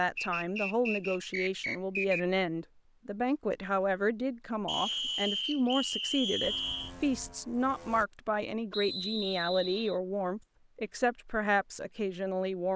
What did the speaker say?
that time, the whole negotiation will be at an end. The banquet, however, did come off, and a few more succeeded it, feasts not marked by any great geniality or warmth, except perhaps occasionally warm